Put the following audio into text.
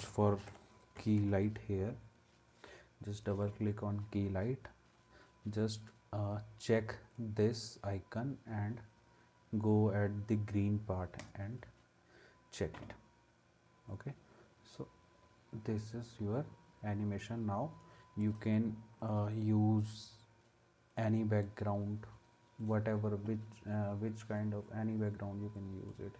for key light here. Just double click on key light, just check this icon and go at the green part and check it. Okay, so this is your animation. Now you can use any background, whatever, which kind of any background you can use it.